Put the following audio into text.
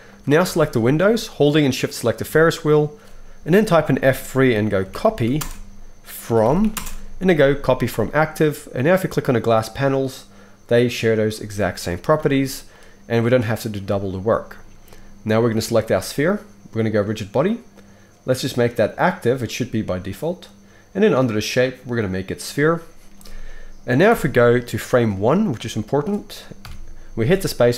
Now select the windows, holding and shift select the Ferris wheel, and then type in F3 and go copy from, and then go copy from active. And now if you click on the glass panels, they share those exact same properties, and we don't have to do double the work. Now we're going to select our sphere. We're going to go rigid body. Let's just make that active. It should be by default. And then under the shape, we're going to make it sphere. And now if we go to frame 1, which is important, we hit the space